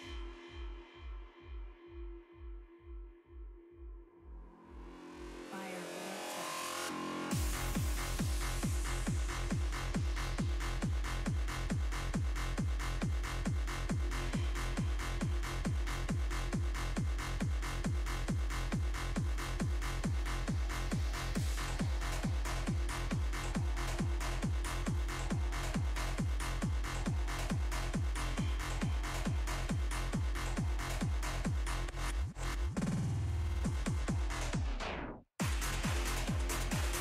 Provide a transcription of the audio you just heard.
(no speech)